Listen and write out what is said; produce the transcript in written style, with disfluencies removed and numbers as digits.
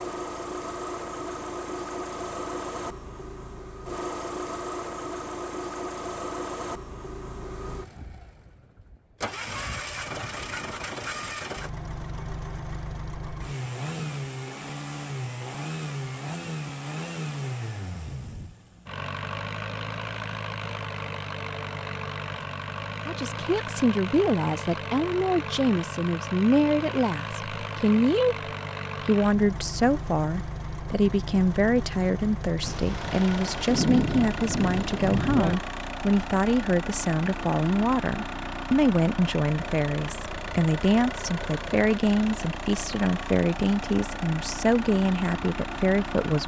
I just can't seem to realize that Eleanor Jamison is married at last. Can you? He wandered so far that he became very tired and thirsty, and he was just making up his mind to go home when he thought he heard the sound of falling water. And they went and joined the fairies, and they danced and played fairy games and feasted on fairy dainties and were so gay and happy that Fairyfoot was